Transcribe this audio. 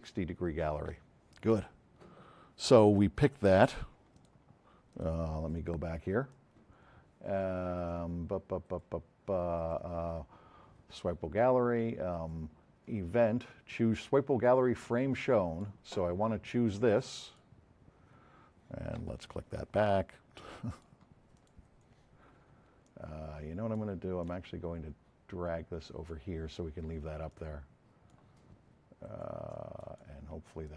60-degree gallery. Good. So we picked that. Let me go back here. Swipeable gallery, event, choose swipeable gallery frame shown. So I want to choose this. And let's click that back. You know what I'm going to do? I'm actually going to drag this over here so we can leave that up there. And hopefully that